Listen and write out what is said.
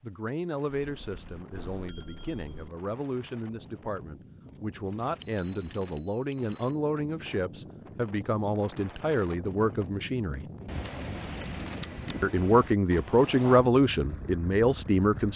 The grain elevator system is only the beginning of a revolution in this department, which will not end until the loading and unloading of ships have become almost entirely the work of machinery. In working the approaching revolution in mail steamer construction.